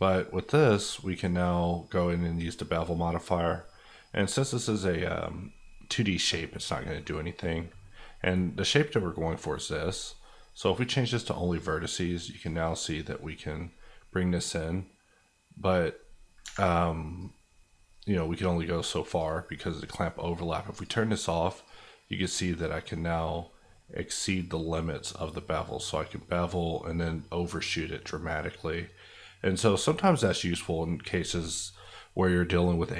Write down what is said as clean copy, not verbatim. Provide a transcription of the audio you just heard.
But with this, we can now go in and use the bevel modifier. And since this is a 2D shape, it's not going to do anything. And the shape that we're going for is this. So if we change this to only vertices, you can now see that we can bring this in. But, you know, we can only go so far because of the clamp overlap. If we turn this off, you can see that I can now exceed the limits of the bevel. So I can bevel and then overshoot it dramatically. And so sometimes that's useful in cases where you're dealing with